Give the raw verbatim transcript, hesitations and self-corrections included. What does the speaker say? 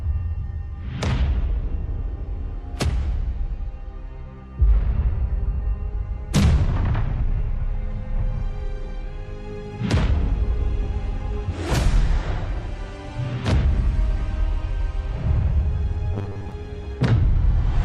(no speech)